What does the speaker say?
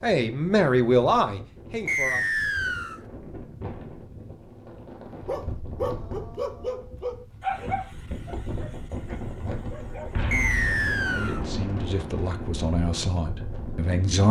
Hey, Mary will I hate for a... It seemed as if the luck was on our side. Of anxiety.